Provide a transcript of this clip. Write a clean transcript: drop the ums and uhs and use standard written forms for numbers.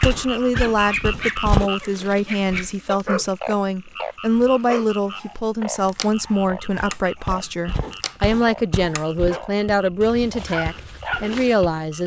Fortunately the lad gripped the pommel with his right hand as he felt himself going, and little by little he pulled himself once more to an upright posture. I am like a general who has planned out a brilliant attack and realizes